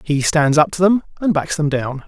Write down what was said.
He stands up to them and backs them down.